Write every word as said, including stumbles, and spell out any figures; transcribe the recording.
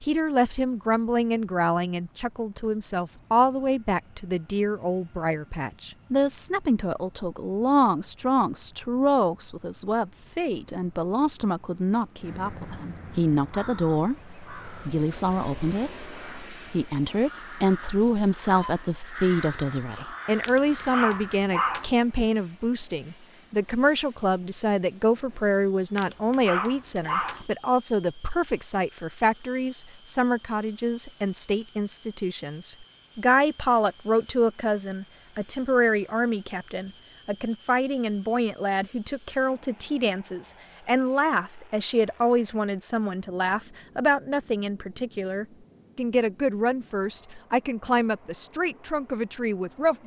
Peter left him grumbling and growling and chuckled to himself all the way back to the dear Old Briar-patch. The Snapping Turtle took long, strong strokes with his webbed feet, and Belostoma could not keep up with him. He knocked at the door. Gilliflower opened it. He entered and threw himself at the feet of Desiree. In early summer began a campaign of boosting. The Commercial Club decided that Gopher Prairie was not only a wheat center, but also the perfect site for factories, summer cottages, and state institutions. Guy Pollock wrote to a cousin, a temporary army captain, a confiding and buoyant lad who took Carol to tea dances and laughed, as she had always wanted someone to laugh, about nothing in particular. I can get a good run first. I can climb up the straight trunk of a tree with rough